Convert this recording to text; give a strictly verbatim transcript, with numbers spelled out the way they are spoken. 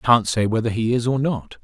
Can't say whether he is or not.